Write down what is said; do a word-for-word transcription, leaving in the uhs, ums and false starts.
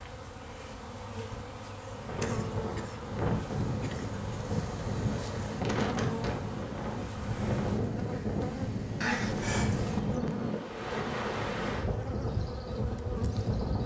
(no speech)